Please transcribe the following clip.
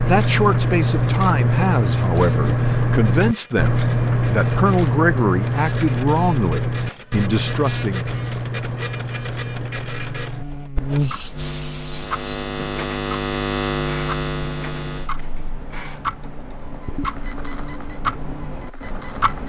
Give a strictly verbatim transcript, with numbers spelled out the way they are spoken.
That short space of time has, however, convinced them that Colonel Gregory acted wrongly in distrusting